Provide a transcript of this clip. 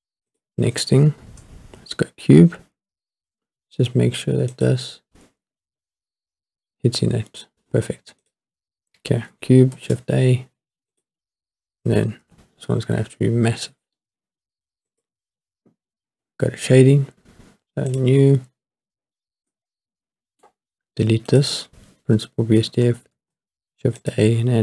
Next thing, let's go cube. Just make sure that this hits in it. Perfect. Okay, cube, shift A. And then this one's going to have to be massive. Go to shading. So new. Delete this. Principal BSDF. Shift A and